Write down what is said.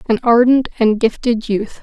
an ardent and gifted youth.